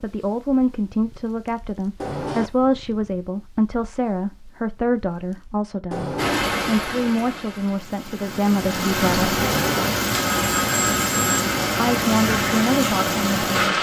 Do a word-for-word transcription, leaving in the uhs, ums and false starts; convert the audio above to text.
but the old woman continued to look after them as well as she was able, until Sarah, her third daughter, also died, and three more children were sent to their grandmother to be brought up. Eyes wandered to another box on the table,